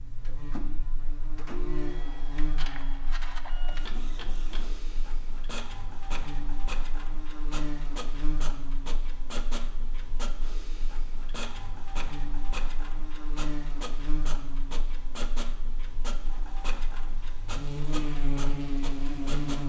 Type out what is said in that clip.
(no speech)